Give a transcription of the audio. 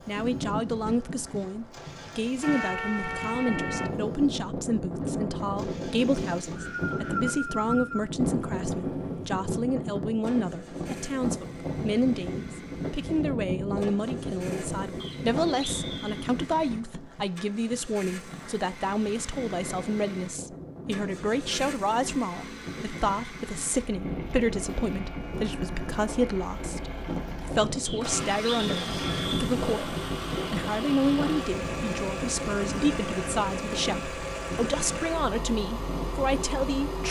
Now he jogged along with Gascoigne, gazing about him with calm interest at open shops and booths and tall, gabled houses, at the busy throng of merchants and craftsmen, jostling and elbowing one another, at townsfolk, men and dames, picking their way along the muddy kennel on the sidewalk. Nevertheless, on account of thy youth, I give thee this warning, so that thou mayest hold thyself in readiness. He heard a great shout arise from all, but thought with a sickening, bitter disappointment that it was because he had lost. He felt his horse stagger under him, took a quarter, and hardly knowing what he did, he drove his spurs deep into its sides with a shout. "Thou dost bring honour to me, for I tell thee